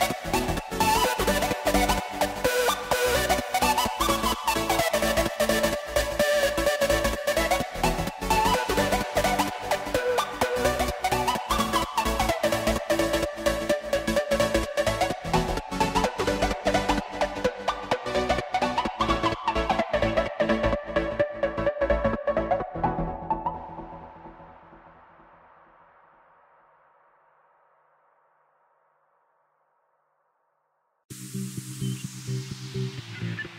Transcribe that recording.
(no speech)